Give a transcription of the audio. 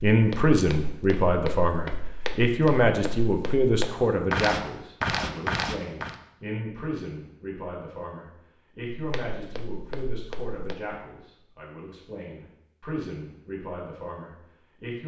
"In prison," replied the farmer. "If your majesty will clear this court of the jackals, I will explain." "In prison," replied the farmer. "If your majesty will clear this court of the jackals, I will explain." "Prison," replied the farmer. "If your